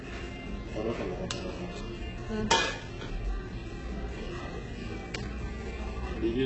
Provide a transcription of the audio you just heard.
(no speech)